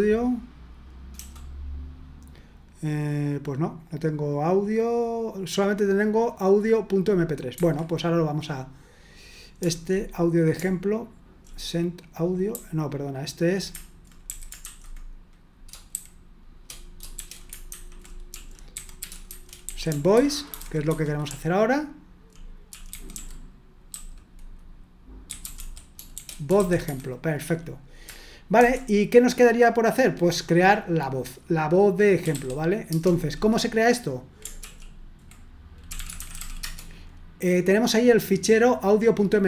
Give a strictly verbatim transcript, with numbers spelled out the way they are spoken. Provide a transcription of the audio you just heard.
Eh, pues no, no tengo audio, solamente tengo audio punto eme pe tres. Bueno, pues ahora lo vamos a... Este audio de ejemplo, send audio, no, perdona, este es... Send voice, que es lo que queremos hacer ahora. Voz de ejemplo, perfecto. Vale, ¿y qué nos quedaría por hacer? Pues crear la voz, la voz de ejemplo, ¿vale? Entonces, ¿cómo se crea esto? Eh, tenemos ahí el fichero audio punto eme